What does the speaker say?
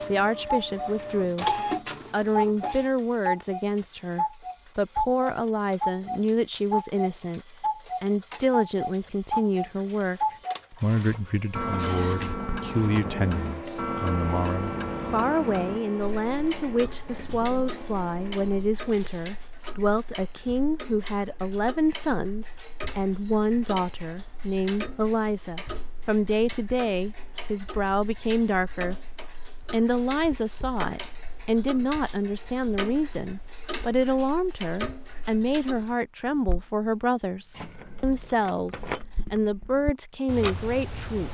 The Archbishop withdrew, uttering bitter words against her; but poor Eliza knew that she was innocent, and diligently continued her work. Margaret greeted her ward with peculiar tenderness on the morrow. Far away in the land to which the swallows fly when it is winter, dwelt a king who had 11 sons and 1 daughter named Eliza. From day to day his brow became darker, and Eliza saw it and did not understand the reason, but it alarmed her and made her heart tremble for her brothers themselves, and the birds came in great troops